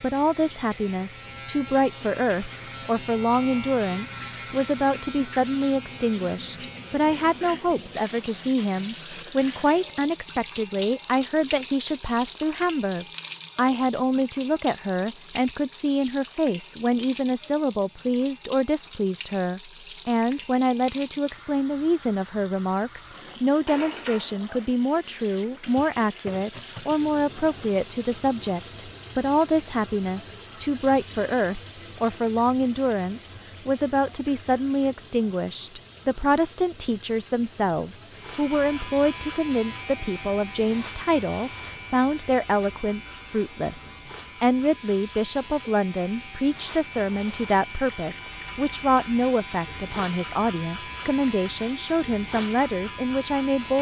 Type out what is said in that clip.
But all this happiness, too bright for earth, or for long endurance, was about to be suddenly extinguished. But I had no hopes ever to see him, when quite unexpectedly I heard that he should pass through Hamburg. I had only to look at her, and could see in her face when even a syllable pleased or displeased her, and when I led her to explain the reason of her remarks, no demonstration could be more true, more accurate, or more appropriate to the subject. But all this happiness, too bright for earth, or for long endurance, was about to be suddenly extinguished. The Protestant teachers themselves, who were employed to convince the people of Jane's title, found their eloquence fruitless, and Ridley, Bishop of London, preached a sermon to that purpose, which wrought no effect upon his audience. Commendation showed him some letters in which I made bold